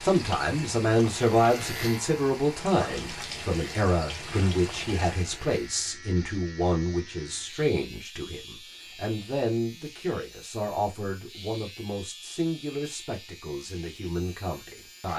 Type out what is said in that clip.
Sometimes a man survives a considerable time from an era in which he had his place into one which is strange to him, and then the curious are offered one of the most singular spectacles in the human comedy.